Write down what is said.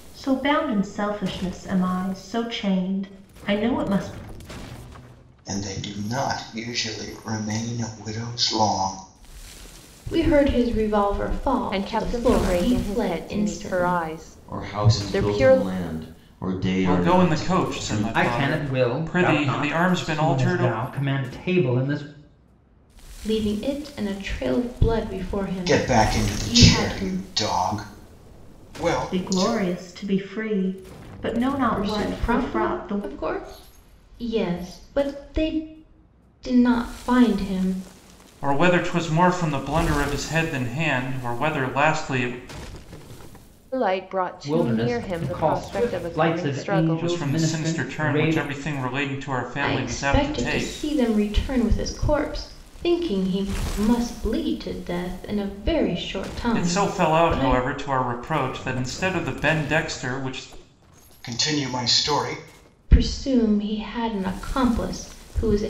So bound in selfishness am I, so chained, I know it must be. And they do not usually remain widows long. We heard his revolver fall and kept him from breaking his head to meet her eyes. Or houses built on land, or day or night. I'll go in the coach, said my father. I can and will. Prithee, the arm's been altered. Thou command a table in this, leaving it and a trail of blood before him. Get back into the chair, you dog. Well, be glorious to be free, but know not what fraught the. Of course, yes, but they did not find him. Or whether 'twas more from the blunder of his head than hand, or whether lastly the light brought too near him the prospect of a coming struggle. It was from the sinister turn which everything relating to our family was apt to take. I expected to see them return with his corpse, thinking he must bleed to death in a very short time. It so fell out, however, to our reproach, that instead of the Ben Dexter, which... Continue my story. Presume he had an accomplice who was